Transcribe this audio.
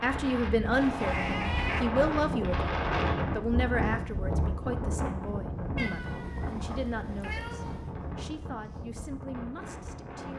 After you have been unfair to him, he will love you again, but will never afterwards be quite the same boy. And she did not know this. She thought you simply must stick to your